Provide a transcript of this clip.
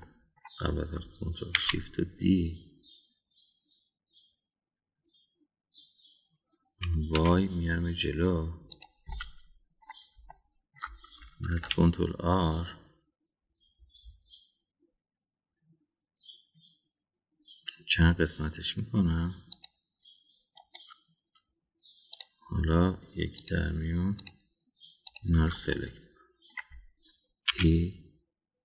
البته کنترل شیفت دی وای میارم جلو، بعد کنترل آر چند قسمتش میکنم. حالا یک در میون اینا رو سلکت کنم، ای